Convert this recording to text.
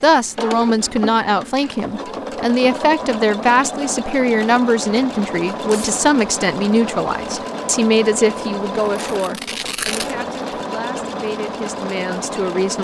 Thus, the Romans could not outflank him, and the effect of their vastly superior numbers in infantry would to some extent be neutralized. He made as if he would go ashore, and the captain at last evaded his demands to a reasonable